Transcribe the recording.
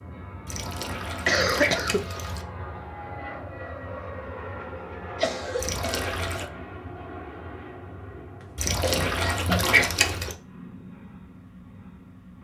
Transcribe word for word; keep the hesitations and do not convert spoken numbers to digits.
(no speech)